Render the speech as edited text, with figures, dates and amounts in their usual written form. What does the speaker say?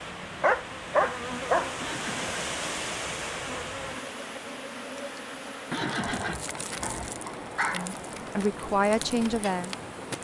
and require change of air.